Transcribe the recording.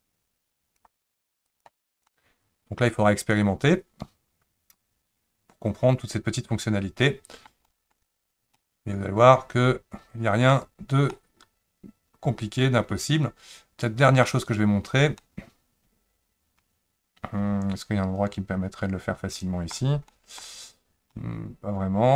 Donc là, il faudra expérimenter pour comprendre toute cette petite fonctionnalité. Et vous allez voir qu'il n'y a rien de compliqué, d'impossible. Peut-être dernière chose que je vais montrer. Est-ce qu'il y a un endroit qui me permettrait de le faire facilement ici? Pas vraiment.